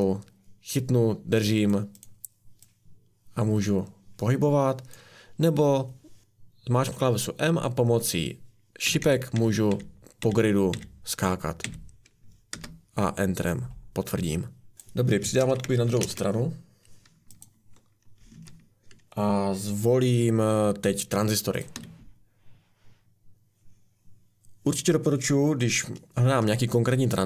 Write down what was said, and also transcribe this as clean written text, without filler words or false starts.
chytnu, držím a můžu pohybovat, nebo zmáčknu klávesu M a pomocí šipek můžu po gridu skákat. A Enterem potvrdím. Dobrý, přidám letku na druhou stranu. A zvolím teď tranzistory. Určitě doporučuji, když hledám nějaký konkrétní tranzistor,